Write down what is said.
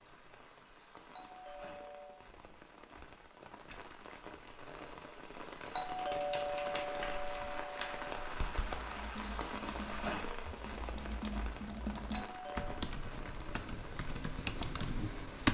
(no speech)